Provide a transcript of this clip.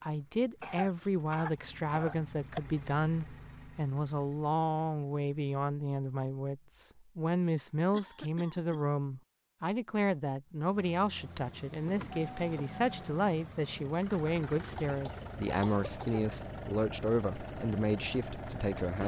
I did every wild extravagance that could be done and was a long way beyond the end of my wits. When Miss Mills came into the room, I declared that nobody else should touch it, and this gave Peggotty such delight that she went away in good spirits. The amorous Phineas lurched over and made shift to take her hand.